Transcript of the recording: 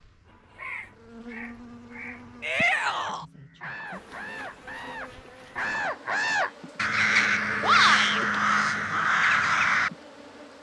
(no speech)